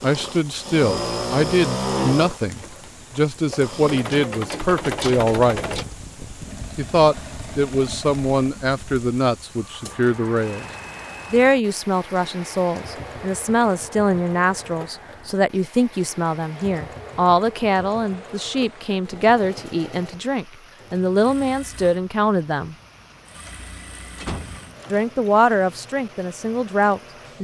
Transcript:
I stood still. I did nothing, just as if what he did was perfectly all right. He thought it was someone after the nuts would secure the rails. There you smelt Russian souls, and the smell is still in your nostrils, so that you think you smell them here. All the cattle and the sheep came together to eat and to drink, and the little man stood and counted them. Drank the water of strength in a single draught,